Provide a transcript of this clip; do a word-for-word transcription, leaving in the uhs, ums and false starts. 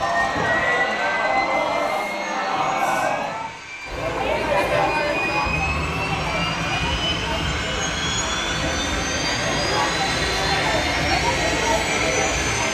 (no speech)